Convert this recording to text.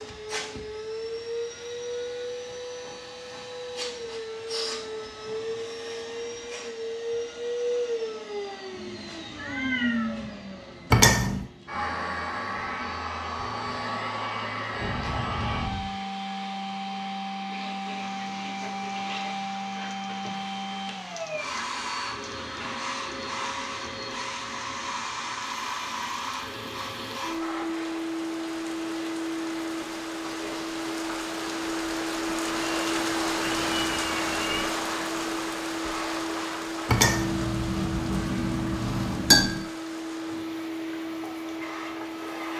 (no speech)